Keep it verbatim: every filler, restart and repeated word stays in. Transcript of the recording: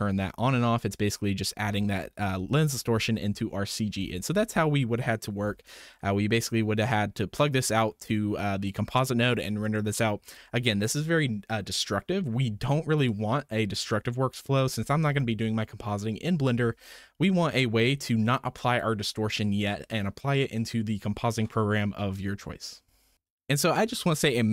turn that on and off. It's basically just adding that uh, lens distortion into our C G. And so that's how we would have had to work. Uh, we basically would have had to plug this out to uh, the composite node and render this out. Again, this is very uh, destructive. We don't really want a destructive workflow since I'm not going to be doing my compositing in Blender. We want a way to not apply our distortion yet and apply it into the compositing program of your choice. And so I just want to say a